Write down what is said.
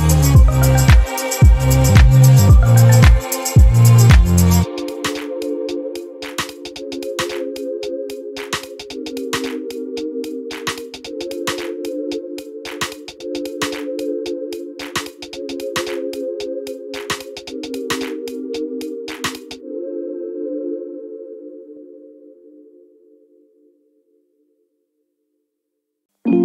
(no speech)